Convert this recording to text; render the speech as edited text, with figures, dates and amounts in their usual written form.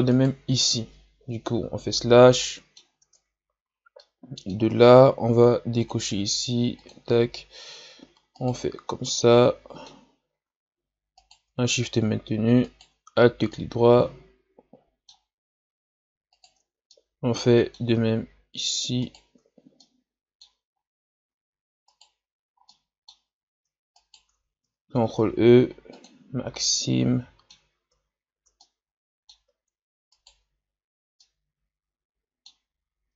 De même ici. Du coup, on fait slash. De là, on va décocher ici. Tac. On fait comme ça. Un shift maintenu. Alt clic droit. On fait de même ici. CTRL E. Maxime.